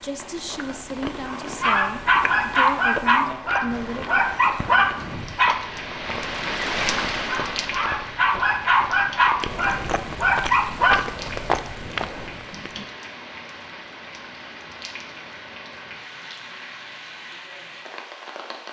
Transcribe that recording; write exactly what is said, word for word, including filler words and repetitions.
Just as she was sitting down to sew, the door opened and the little